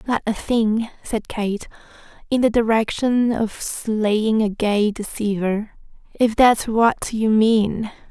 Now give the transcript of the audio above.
"That a thing," said Kate, "in the direction of slaying a gay deceiver, if that's what you mean."